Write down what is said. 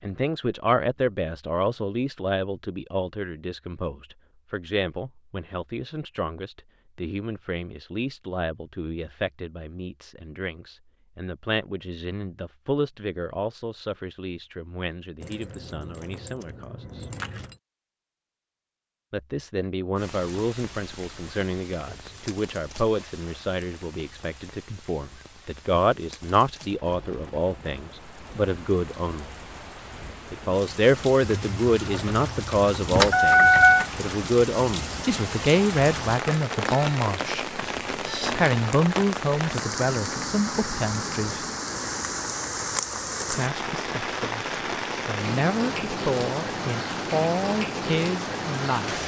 and things which are at their best are also least liable to be altered or discomposed. For example, when healthiest and strongest, the human frame is least liable to be affected by meats and drinks, and the plant which is in the fullest vigor also suffers least from winds or the heat of the sun or any similar causes. Let this then be one of our rules and principles concerning the gods, to which our poets and reciters will be expected to conform, that God is not the author of all things, but of good only. It follows therefore that the good is not the cause of all things, but of the good only. This was the gay red wagon of the Bon Marche, carrying bundles home to the dwellers of some uptown street. Crash respectfully, for never before in all his life